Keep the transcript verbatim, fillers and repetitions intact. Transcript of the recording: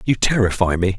You terrify me.